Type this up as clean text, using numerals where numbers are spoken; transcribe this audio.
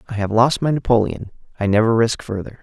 I have lost my Napoleon. I never risk further.